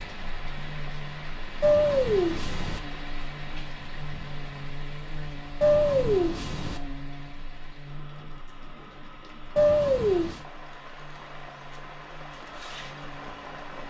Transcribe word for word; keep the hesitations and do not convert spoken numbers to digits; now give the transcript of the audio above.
(no speech)